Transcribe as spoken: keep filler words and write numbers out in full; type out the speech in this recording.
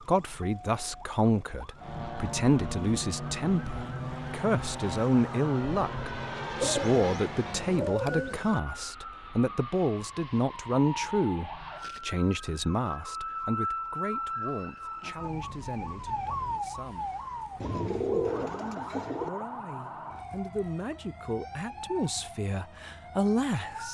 Godfrey thus conquered, pretended to lose his temper, cursed his own ill luck, swore that the table had a cast, and that the balls did not run true, changed his mast, and with great warmth challenged his enemy to double his sum. Were I, and the magical atmosphere, alas!